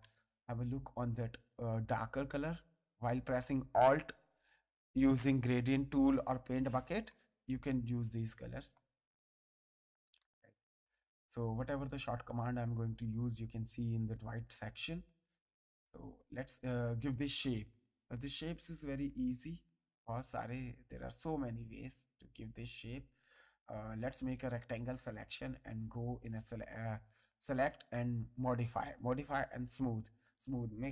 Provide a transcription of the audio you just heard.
I will look on that darker color. While pressing Alt using gradient tool or paint bucket, you can use these colors. So whatever the short command I'm going to use, you can see in that white section. So let's give this shape. This shapes is very easy. There are so many ways to give this shape. Let's make a rectangle selection and go in a select and modify and smooth. Make